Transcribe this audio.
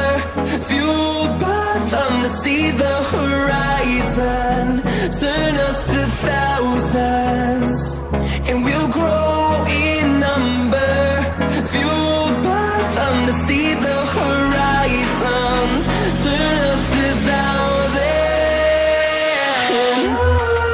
Fueled by them to see the horizon, turn us to thousands, and we'll grow in number. Fueled by them to see the horizon, turn us to thousands.